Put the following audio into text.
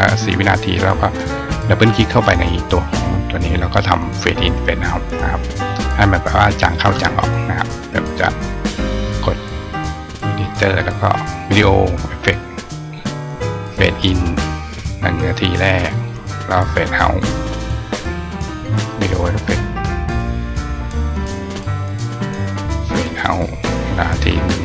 4 วินาทีแล้วก็ดับเบิลคลิกเข้าไปในตัวนี้แล้วก็ทำเฟดอินเฟดเอาท์นะครับให้มันแบบว่าจางเข้าจางออกนะครับแบบจะกดอิดิเตอร์แล้วก็วิดีโอเอฟเฟกต์เฟดอิน1 นาทีแรกแล้วเฟดเอาท์วิดีโอเอฟเฟกต์เฟดเอาท์นาที